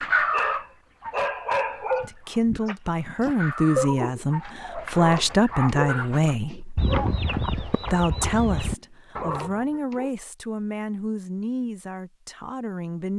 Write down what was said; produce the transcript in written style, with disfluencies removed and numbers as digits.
kindled by her enthusiasm, flashed up and died away. Thou tellest of running a race to a man whose knees are tottering beneath